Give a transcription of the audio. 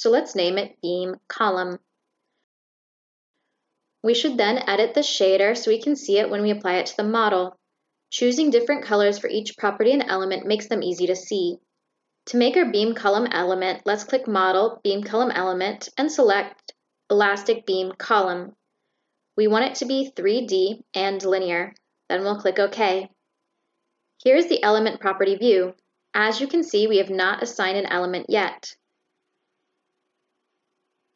So let's name it Theme Column. We should then edit the shader so we can see it when we apply it to the model. Choosing different colors for each property and element makes them easy to see. To make our beam column element, let's click Model, Beam Column Element, and select Elastic Beam Column. We want it to be 3D and linear. Then we'll click OK. Here's the element property view. As you can see, we have not assigned an element yet.